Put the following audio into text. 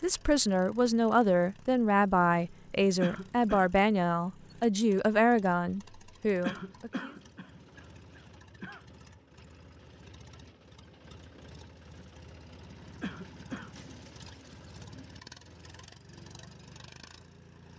This prisoner was no other than Rabbi Azer Abarbanel, a Jew of Aragon, who